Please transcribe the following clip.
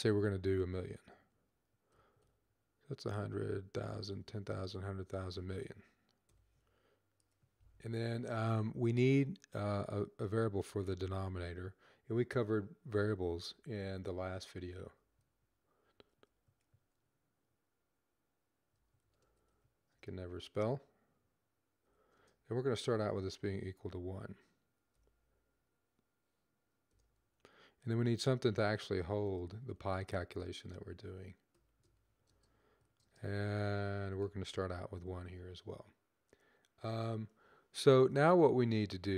Say we're going to do 1 million. That's 100,000, 10,000, 100,000, million. And then we need a variable for the denominator. And we covered variables in the last video. I can never spell. And we're going to start out with this being equal to 1. And then we need something to actually hold the pi calculation that we're doing. And we're going to start out with 1 here as well. So now what we need to do